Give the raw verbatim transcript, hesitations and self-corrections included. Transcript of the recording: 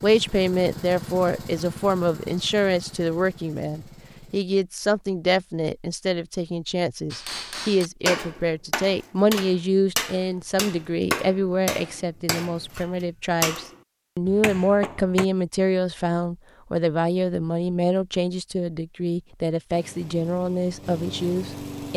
Wage payment, therefore, is a form of insurance to the working man. He gets something definite instead of taking chances he is ill-prepared to take. Money is used in some degree everywhere except in the most primitive tribes. New and more convenient materials found where the value of the money metal changes to a degree that affects the generalness of its use.